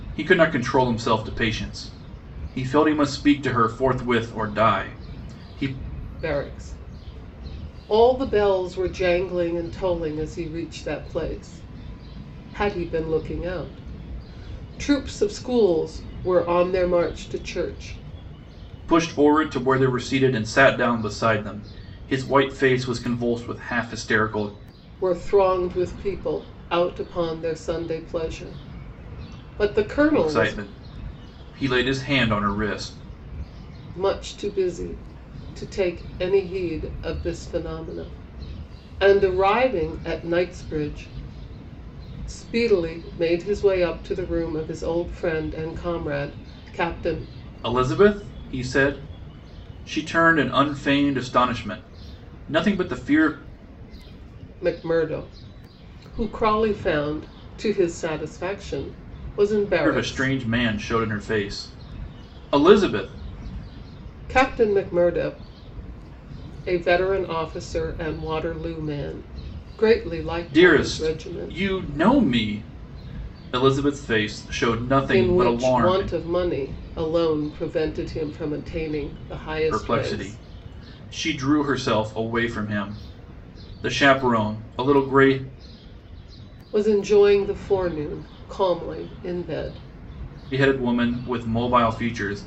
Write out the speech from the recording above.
He could not control himself to patience. He felt he must speak to her forthwith or die. Barracks. All the bells were jangling and tolling as he reached that place. Had he been looking out? Troops of schools were on their march to church. Pushed forward to where they were seated and sat down beside them. His white face was convulsed with half-hysterical. Were thronged with people out upon their Sunday pleasure. But the colonel excitement. He laid his hand on her wrist. Much too busy to take any heed of this phenomenon. And arriving at Knightsbridge, speedily made his way up to the room of his old friend and comrade, Captain Elizabeth, he said. She turned in unfeigned astonishment. Nothing but the fear McMurdo, who Crawley found, to his satisfaction, was embarrassed. A strange man showed in her face. Elizabeth! Captain McMurdo, a veteran officer and Waterloo man, greatly liked his regiment. You know me! Elizabeth's face showed nothing but alarm. In which want of money alone prevented him from attaining the highest perplexity. Race. She drew herself away from him. The chaperone, a little gray, was enjoying the forenoon calmly in bed. A headed woman with mobile features